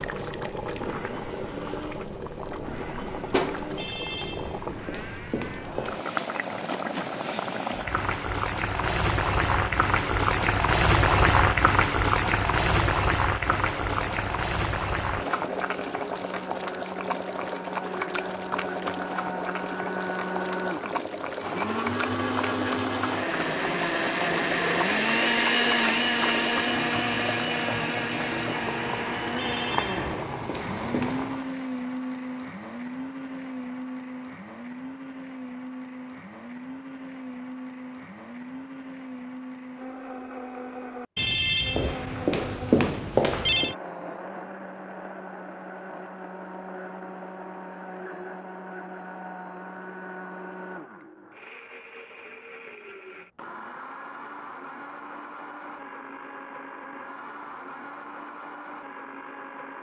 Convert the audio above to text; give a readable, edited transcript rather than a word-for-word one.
(no speech)